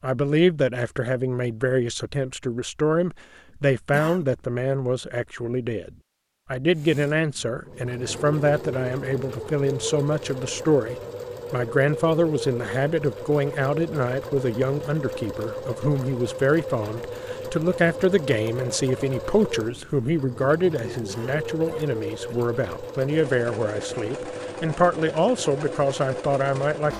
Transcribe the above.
I believe that after having made various attempts to restore him, they found that the man was actually dead. I did get an answer, and it is from that I am able to fill in so much of the story. My grandfather was in the habit of going out at night with a young underkeeper, of whom he was very fond, to look after the game and see if any poachers, whom he regarded as his natural enemies, were about. Plenty of air where I sleep, and partly also because I thought I might like